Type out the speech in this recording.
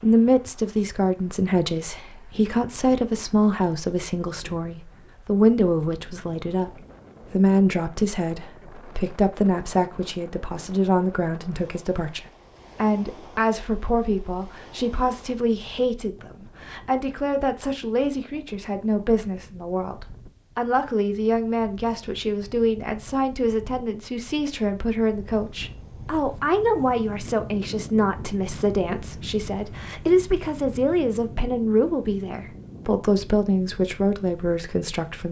In the midst of these gardens and hedges, he caught sight of a small house of a single story, the window of which was lighted up. The man dropped his head, picked up the knapsack which he had deposited on the ground, and took his departure. And as for poor people, she positively hated them, and declared that such lazy creatures had no business in the world. Unluckily the young man guessed what she was doing, and signed to his attendants, who seized her and put her in the coach. "Oh, I know why you are so anxious not to miss the dance," she said. "It is because Aziliez of Pen and Rue will be there," both those buildings which road labourers construct for